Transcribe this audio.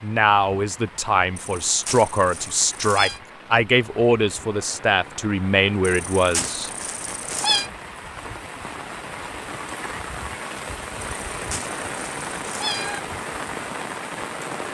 Now is the time for Strocker to strike. I gave orders for the staff to remain where it was.